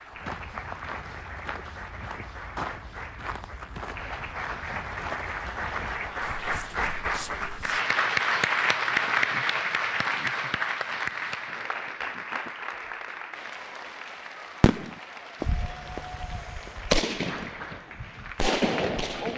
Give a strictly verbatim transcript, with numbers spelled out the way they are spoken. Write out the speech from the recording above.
(no speech)